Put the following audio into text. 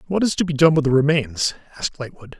"What is to be done with the remains?" asked Lightwood.